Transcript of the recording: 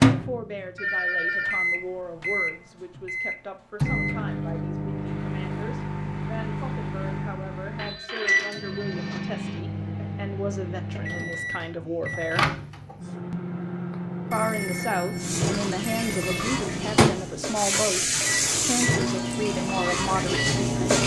forbear to dilate upon the war of words, which was kept up for some time by these bleeding commanders. Van Valkenburg, however, had served under William the Testy, and was a veteran in this kind of warfare. Far in the south, and in the hands of a brutal captain of a small boat, chances of freedom or of moderate speed